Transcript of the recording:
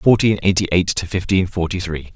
1488 to 1543.